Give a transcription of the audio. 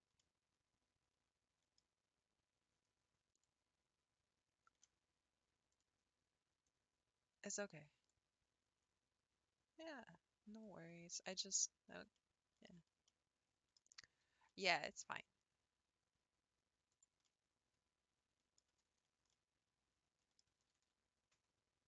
It's okay. Yeah, no worries. Yeah. Yeah, it's fine.